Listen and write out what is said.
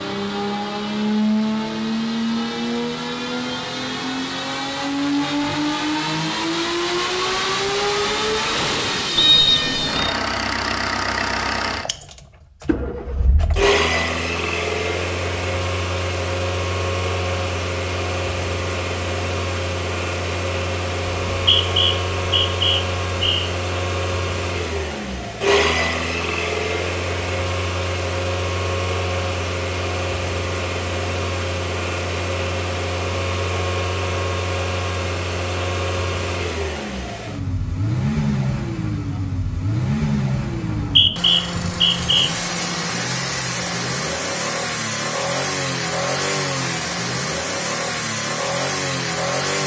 (no speech)